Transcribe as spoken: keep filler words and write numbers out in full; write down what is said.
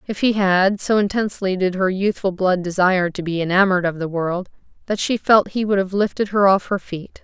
If he had, so intensely did her youthful blood desire to be enamored of the world, that she felt he would have lifted her off her feet.